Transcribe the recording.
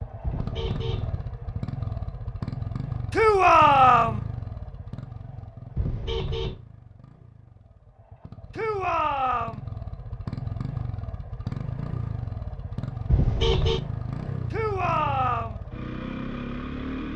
To arm! To arm! To arm!